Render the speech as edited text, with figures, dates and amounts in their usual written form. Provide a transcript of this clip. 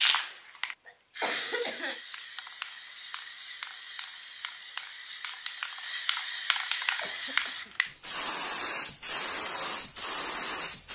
(no speech)